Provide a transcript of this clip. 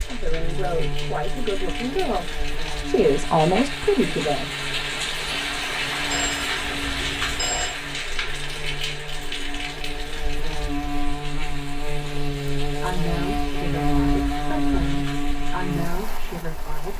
Evelyn rode quite a good-looking girl. She is almost pretty today. And now give her 5 seconds. And now give her 5